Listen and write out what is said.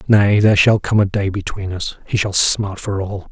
Nay, there shall come a day between us, he shall smart for all.